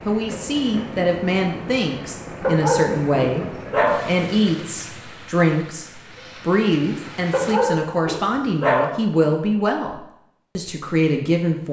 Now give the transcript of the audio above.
We see that if man thinks in a certain way and eats, drinks, breathes, and sleeps in a corresponding way, he will be well. Is to create a given form